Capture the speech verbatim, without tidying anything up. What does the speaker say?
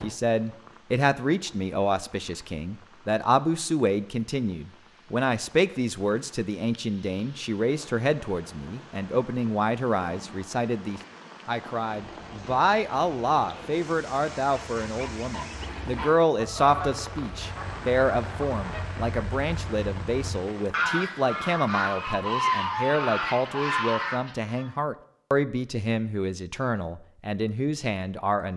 He said, "It hath reached me, O auspicious king, that Abu Suwaid continued, When I spake these words to the ancient dame, she raised her head towards me, and opening wide her eyes, recited the... I cried, By Allah, favored art thou for an old woman. The girl is soft of speech, fair of form, like a branchlet of basil, with teeth like chamomile petals, and hair like halters wherefrom to hang heart. Glory be to him who is eternal, and in whose hand are